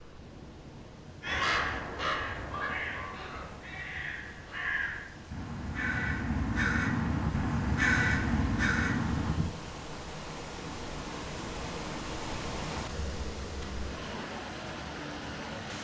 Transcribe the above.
(no speech)